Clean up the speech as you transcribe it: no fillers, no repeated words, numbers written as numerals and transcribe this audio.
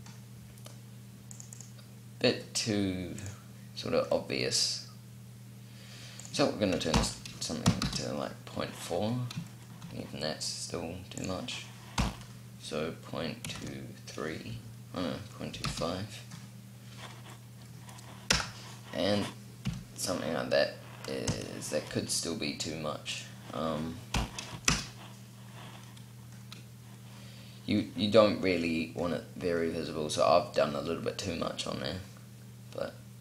bit too sort of obvious. So we're going to turn something to like 0.4, even that's still too much. So 0.23, oh no, 0.25. And something like that could still be too much. You don't really want it very visible, so I've done a little bit too much on there, but